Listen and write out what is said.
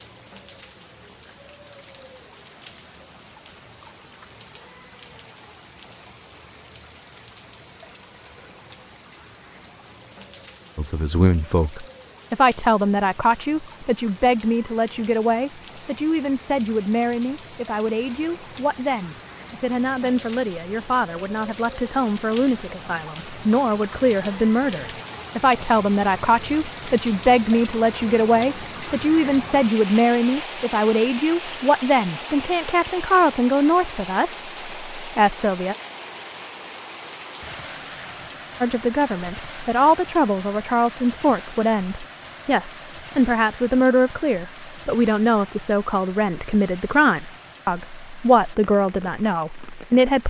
Of his women folk. If I tell them that I caught you, that you begged me to let you get away, that you even said you would marry me if I would aid you, what then? If it had not been for Lydia, your father would not have left his home for a lunatic asylum, nor would Clear have been murdered. If I tell them that I caught you, that you begged me to let you get away, that you even said you would marry me if I would aid you, what then? Then can't Captain Carleton go north with us? Asked Sylvia. Of the government, that all the troubles over Charleston's forts would end. Yes, and perhaps with the murder of Clear, but we don't know if the so-called Wrent committed the crime. What, the girl did not know, and it had